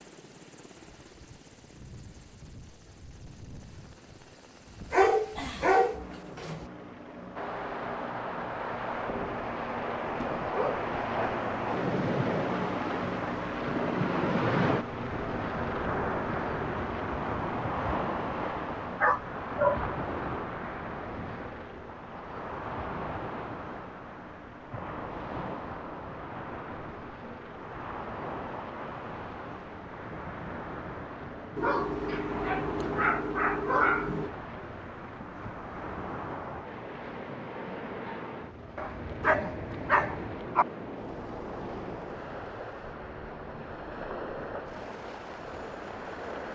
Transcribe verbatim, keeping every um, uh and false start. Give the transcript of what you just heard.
(no speech)